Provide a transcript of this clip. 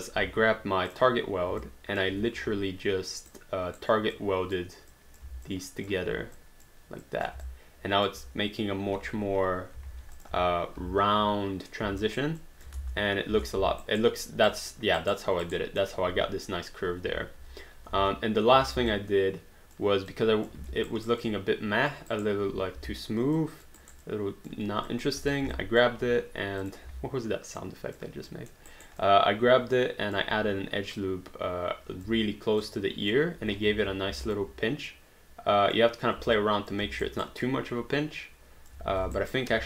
I grabbed my target weld and I literally just target welded these together like that, and now it's making a much more round transition, and it looks a lot, that's how I did it. That's how I got this nice curve there. And the last thing I did was, because it was looking a bit meh, a little like too smooth, a little not interesting, I grabbed it and, what was that sound effect I just made? I grabbed it and I added an edge loop really close to the ear, and it gave it a nice little pinch. You have to kind of play around to make sure it's not too much of a pinch, but I think actually